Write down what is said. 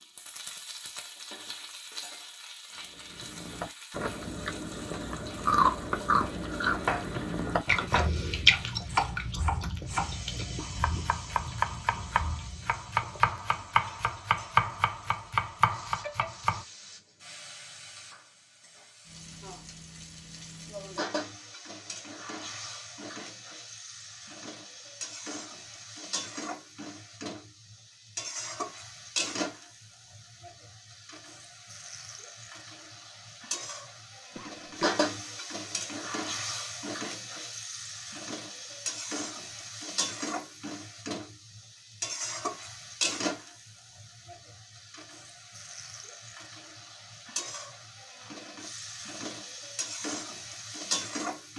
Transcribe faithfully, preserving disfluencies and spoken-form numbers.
(no speech)